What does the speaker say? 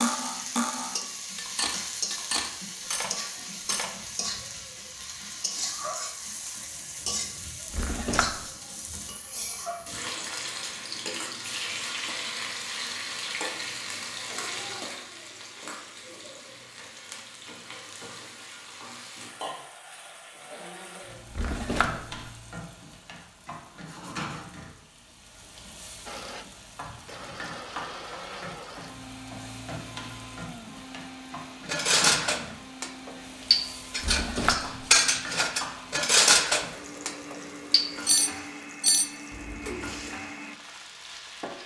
(no speech)